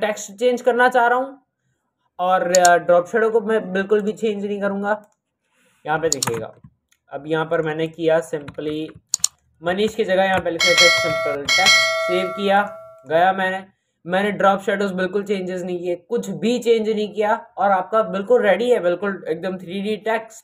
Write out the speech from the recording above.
Text change करना चाह रहा हूँ और ड्रॉप शेडो को मैं बिल्कुल भी चेंज नहीं करूँगा। यहाँ पे देखिएगा, अब यहाँ पर मैंने किया सिंपली मनीष की जगह यहाँ पे लिख लेते सिंपल टेक्स्ट, सेव किया, गया मैंने ड्रॉप शेडोज बिल्कुल चेंजेस नहीं किए, कुछ भी चेंज नहीं किया और आपका बिल्कुल रेडी है, बिल्कुल एकदम 3D टेक्स्ट